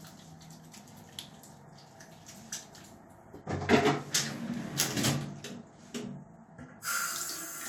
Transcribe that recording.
(no speech)